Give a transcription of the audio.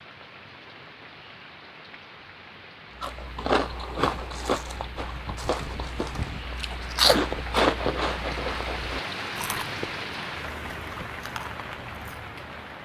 (no speech)